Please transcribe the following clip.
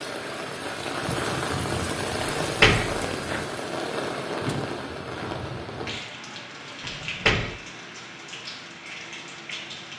(no speech)